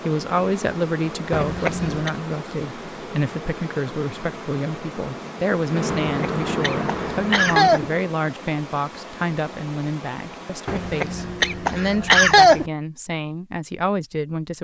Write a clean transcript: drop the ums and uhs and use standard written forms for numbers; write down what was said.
He was always at liberty to go if lessons were not neglected, and if the picnickers were respectable young people. There was Miss Nan, to be sure, tugging along with a very large bandbox tied up in a linen bag. He pressed her face, and then trotted back again, saying, as he always did when disappointed,